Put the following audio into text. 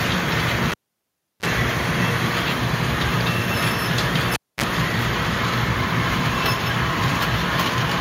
(no speech)